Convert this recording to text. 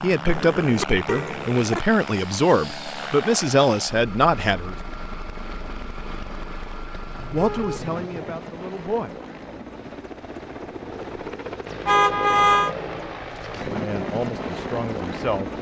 He had picked up a newspaper and was apparently absorbed, but Mrs. Ellis had not had her. Walter was telling me about the little boy. The man almost as strong as himself